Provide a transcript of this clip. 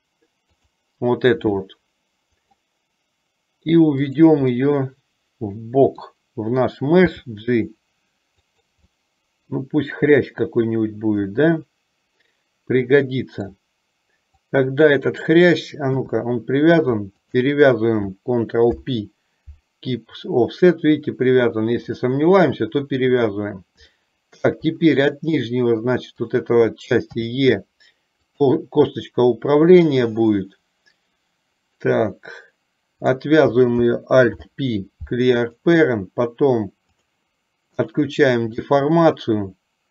Вот эту вот. И уведем ее в бок, в наш Mesh G. Ну пусть хрящ какой-нибудь будет, да? Пригодится. Когда этот хрящ, а ну-ка, он привязан, перевязываем Ctrl-P, Keep Offset, видите, привязан. Если сомневаемся, то перевязываем. Так, теперь от нижнего, значит, вот этого части E косточка управления будет. Так, отвязываем ее Alt-P, Clear Parent, потом отключаем деформацию.